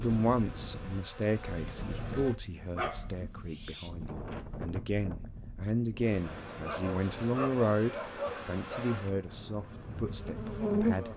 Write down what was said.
More than once on the staircase he thought he heard a stair creak behind him, and again as he went along the road he fancied he heard a soft footstep pad